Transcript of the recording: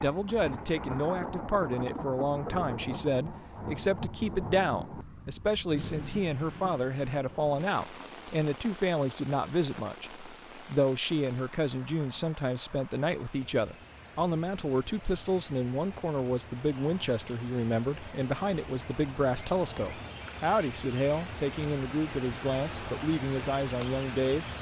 Devil Judd had taken no active part in it for a long time, she said, except to keep it down, especially since he and her father had had a falling out, and the two families did not visit much, though she and her cousin June sometimes spent the night with each other. On the mantel were 2 pistols, and in one corner was the big Winchester, he remembered, and behind it was the big brass telescope. "Howdy," said Hale, taking in the group at his glance, but leaving his eyes on young Dave.